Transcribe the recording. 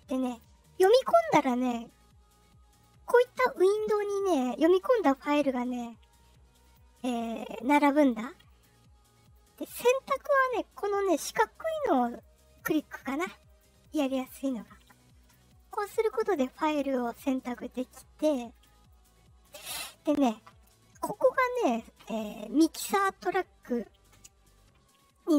でね、読み込んだらね、こういったウィンドウにね、読み込んだファイルがね、並ぶんだ。で、選択はね、このね、四角いのをクリックかな。やりやすいのが。こうすることでファイルを選択できて、でね、ここがね、ミキサートラックに